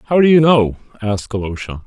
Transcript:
"How do you know?" asked Golosha.